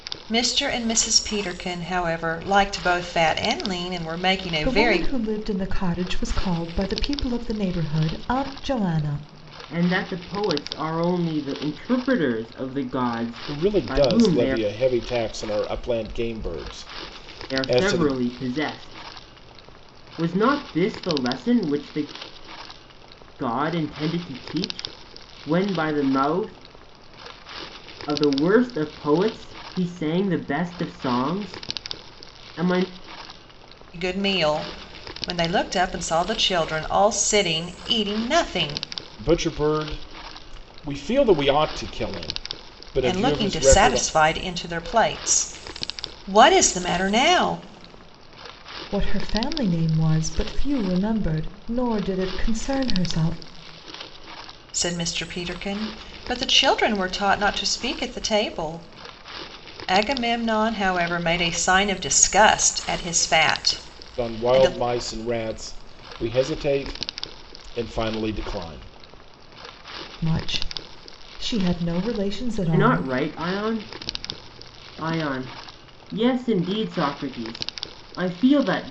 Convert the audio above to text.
Mr. and Mrs. Peterkin, however, liked both fat and lean, and were making a very... The woman who lived in the cottage was called by the people of the neighborhood Aunt Joanna. And that the poets are only the interpreters of the gods. It really does levy a heavy tax on our upland game birds. They are severally possessed. Was not this the lesson which the god intended to teach, when by the mouth of the worst of poets he sang the best of songs? A good meal, when they looked up and saw the children all sitting, eating nothing. Butcher Bird, we feel that we ought to kill him, but and looking dissatisfied into their plates. What is the matter now? What her family name was, but few remembered, nor did it concern herself, said Mr. Peterkin. But the children were taught not to speak at the table. Agamemnon, however, made a sign of disgust at his fat. On wild mice and rats, we hesitate and finally decline. Much. She had no relations at all. You're not right, Ion? Ion. Yes, indeed, Socrates. I feel that